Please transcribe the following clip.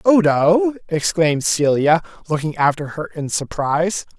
"Odo!" exclaimed Celia, looking after her in surprise.